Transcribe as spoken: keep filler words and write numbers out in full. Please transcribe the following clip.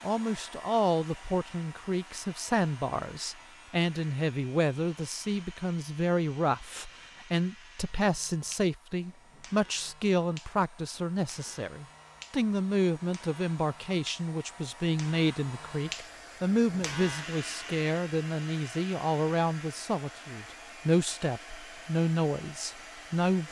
Almost all the Portland creeks have sandbars, and in heavy weather the sea becomes very rough, and to pass in safety, much skill and practice are necessary. During the movement of embarkation which was being made in the creek, a movement visibly scared and uneasy all around was solitude. No step, no noise, no